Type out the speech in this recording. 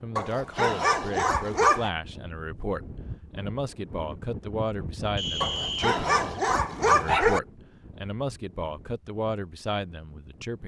From the dark hole of the brig broke a flash and a report, and a musket ball cut the water beside them with a chirping. And a musket ball cut the water beside them with a chirping.